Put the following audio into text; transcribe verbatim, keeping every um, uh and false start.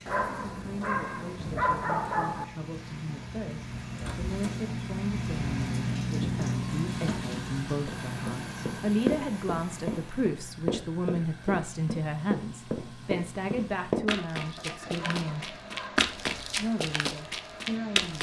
Kind of approach that you're going to have trouble seeing at first, the nurse explained the ceremony, which found deep echoes in both their hearts. Alida had glanced at the proofs which the woman had thrust into her hands, then staggered back to a lounge that stood near. No, Alida, here I am.